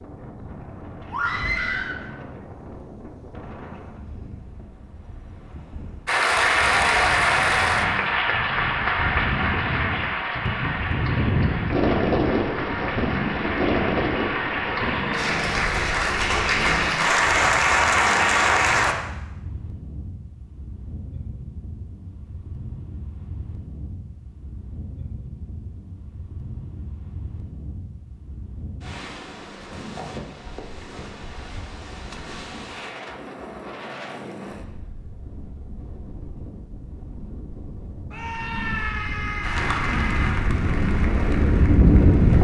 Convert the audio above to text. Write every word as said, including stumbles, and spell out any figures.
(no speech)